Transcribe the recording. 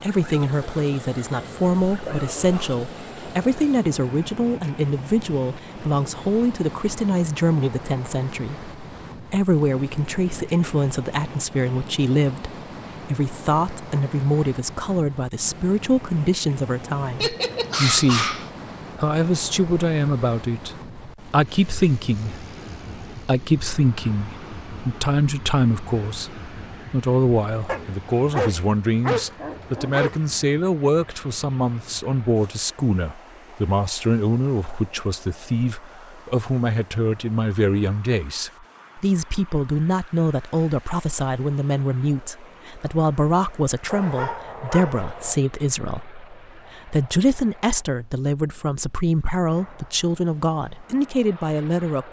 everything in her plays that is not formal but essential, everything that is original and individual belongs wholly to the Christianized Germany of the 10th century. Everywhere we can trace the influence of the atmosphere in which she lived. Every thought and every motive is colored by the spiritual conditions of her time. You see, however stupid I am about it, I keep thinking. From time to time, of course, not all the while. In the course of his wanderings, that American sailor worked for some months on board a schooner, the master and owner of which was the thief of whom I had heard in my very young days. These people do not know that Older prophesied when the men were mute, that while Barak was a tremble, Deborah saved Israel. That Judith and Esther delivered from supreme peril the children of God, indicated by a letter of